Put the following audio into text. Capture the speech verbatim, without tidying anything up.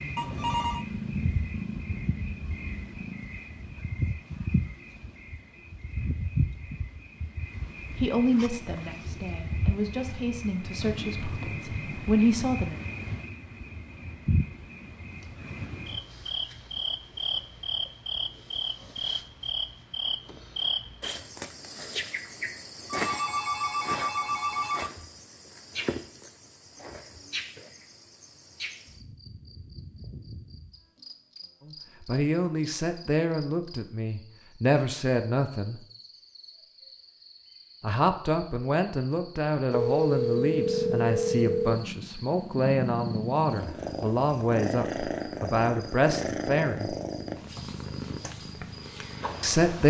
He only missed them next day, and was just hastening to search his pockets when he saw them again. But he only sat there and looked at me, never said nothing. I hopped up and went and looked out at a hole in the leaves, and I see a bunch of smoke laying on the water a long ways up, about abreast the ferry. Sat there